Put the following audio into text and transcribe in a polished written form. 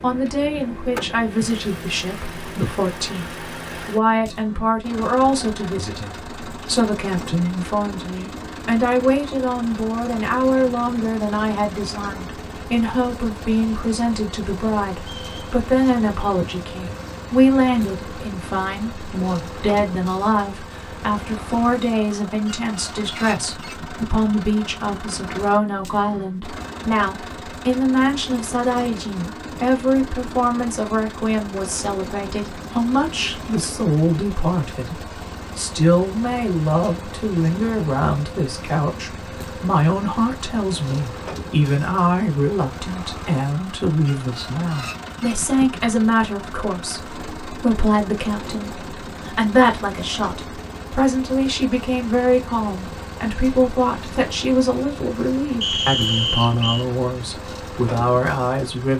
On the day in which I visited the ship, the 14th, Wyatt and party were also to visit it, so the captain informed me, and I waited on board an hour longer than I had designed, in hope of being presented to the bride. But then an apology came. We landed, in fine, more dead than alive, after 4 days of intense distress, upon the beach opposite Roanoke Island. Now, in the mansion of Sadaijin, every performance of Requiem was celebrated. How much the soul departed still may love to linger round this couch, my own heart tells me, even I reluctant am to leave this now. They sank as a matter of course, replied the captain, and that like a shot. Presently she became very calm, and people thought that she was a little relieved. Agony upon our oars, with our eyes riveted